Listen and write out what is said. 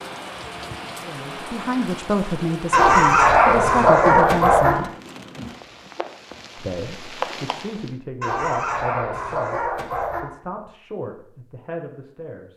Behind which both had made this attempt, he discovered they had done so. Okay, which seemed to be taking a walk all by itself, had stopped short at the head of the stairs.